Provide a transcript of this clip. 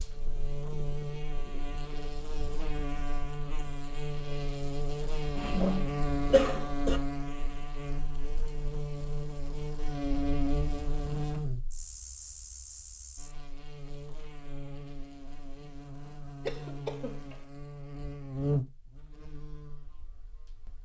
(no speech)